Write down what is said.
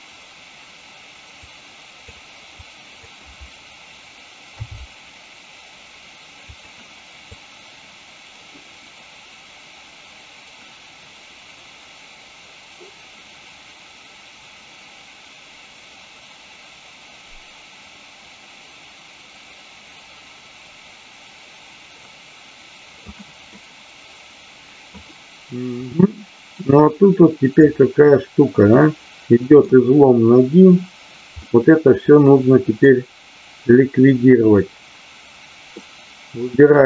Ну а тут вот теперь какая штука, а? Идет излом ноги. Вот это все нужно теперь ликвидировать. Выбираем